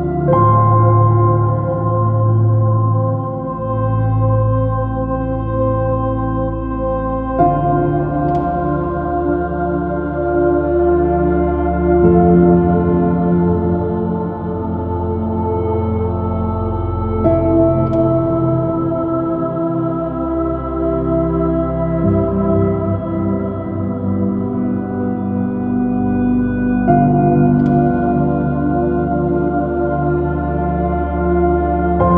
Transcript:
(no speech)